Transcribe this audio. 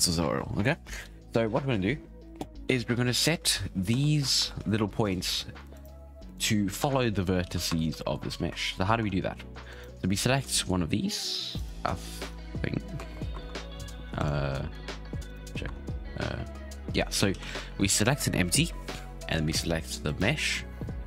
tutorial. Okay, so what we're going to do is we're going to set these little points to follow the vertices of this mesh. So how do we do that? So we select one of these, I think, yeah, so we select an empty and we select the mesh